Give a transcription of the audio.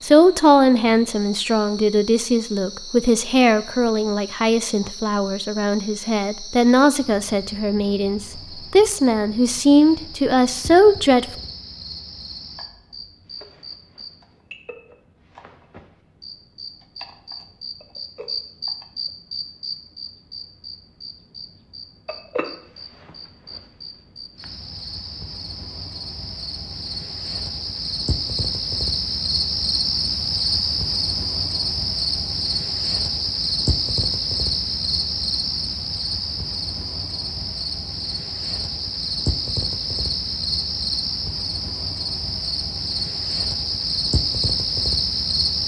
So tall and handsome and strong did Odysseus look, with his hair curling like hyacinth flowers around his head, that Nausicaa said to her maidens, "This man who seemed to us so dreadful..."